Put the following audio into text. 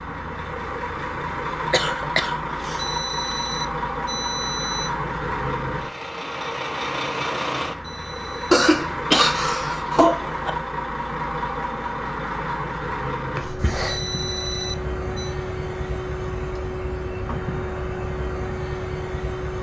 (no speech)